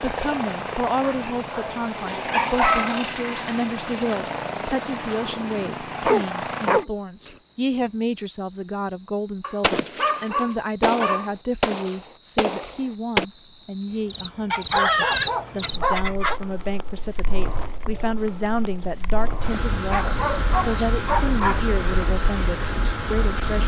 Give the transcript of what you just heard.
The Cumber, for already holds the confines of both the hemispheres, and under Seville touches the ocean wave, clinging in the thorns. Ye have made yourselves a god of gold and silver, and from the idolater how differ ye, save that he one, and ye 100 worship. Thus downwards from a bank precipitate we found resounding that dark tinted water, so that it soon the ear would have offended. Greater treasure